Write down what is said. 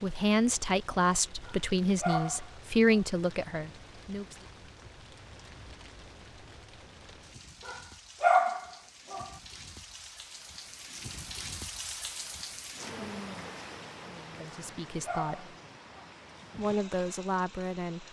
with hands tight clasped between his knees, fearing to look at her. Nope. To speak his thought. One of those elaborate and